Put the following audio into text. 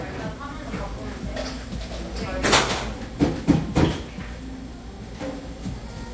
(no speech)